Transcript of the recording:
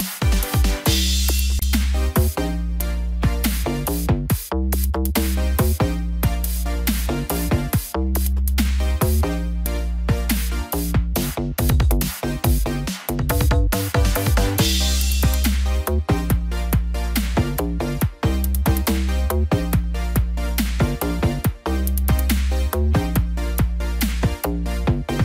(no speech)